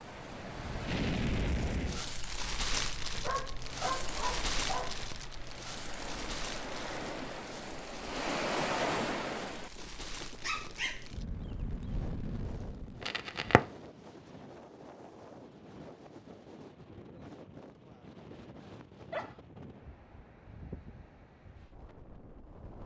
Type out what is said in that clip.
(no speech)